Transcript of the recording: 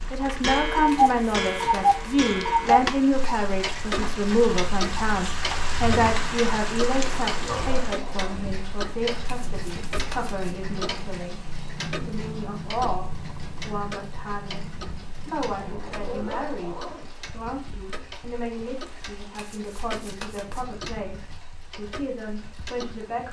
It has never come to my knowledge that you lent in your carriage for his removal from town, and that you have even accepted papers from him for safe custody, covering it mutually. The meaning of all, one but Tanya. No one is getting married. Wronski and the magnificent have been deported to their proper place. You see them going to the back